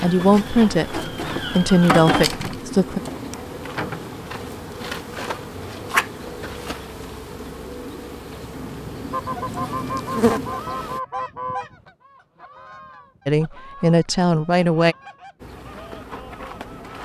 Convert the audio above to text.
And you won't print it, continued Elphick. In a town right away.